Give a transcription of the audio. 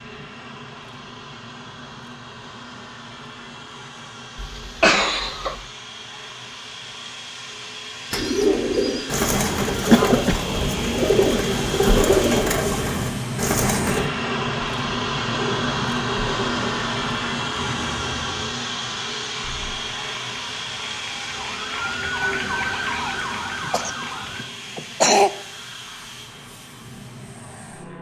(no speech)